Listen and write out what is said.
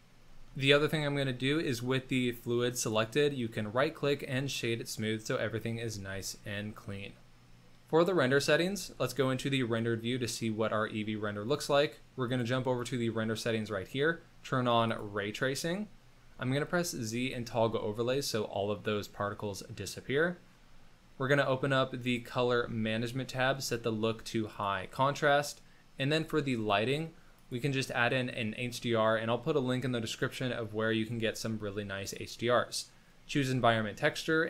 The other thing I'm going to do is with the fluid selected, you can right click and shade it smooth so everything is nice and clean. For the render settings, let's go into the rendered view to see what our Eevee render looks like. We're going to jump over to the render settings right here, turn on ray tracing. I'm going to press Z and toggle overlays so all of those particles disappear. We're going to open up the color management tab, set the look to high contrast, and then for the lighting, we can just add in an HDR, and I'll put a link in the description of where you can get some really nice HDRs. Choose environment texture